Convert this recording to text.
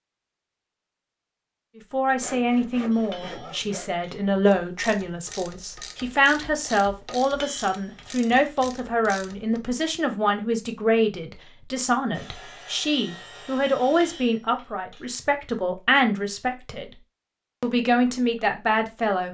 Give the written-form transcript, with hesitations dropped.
"Before I say anything more," she said in a low, tremulous voice. She found herself, all of a sudden, through no fault of her own, in the position of one who is degraded, dishonoured. She, who had always been upright, respectable, and respected. "You'll be going to meet that bad fellow